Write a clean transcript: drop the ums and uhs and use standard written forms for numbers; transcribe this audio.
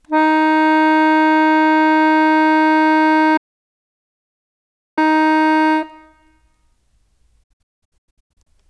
(no speech)